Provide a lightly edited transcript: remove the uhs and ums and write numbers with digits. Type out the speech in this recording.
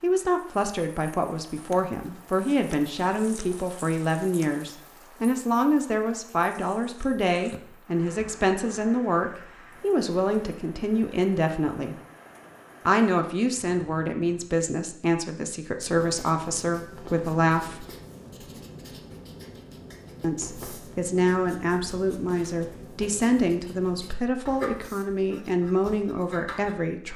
He was not flustered by what was before him, for he had been shadowing people for 11 years, and as long as there was $5 per day and his expenses in the work, he was willing to continue indefinitely. "I know if you send word it means business," answered the Secret Service officer with a laugh. Is now an absolute miser, descending to the most pitiful economy and moaning over every